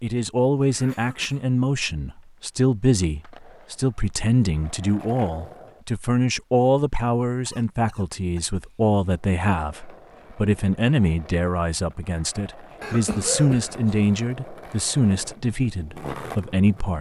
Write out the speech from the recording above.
It is always in action and motion, still busy, still pretending to do all, to furnish all the powers and faculties with all that they have. But if an enemy dare rise up against it, it is the soonest endangered, the soonest defeated of any part.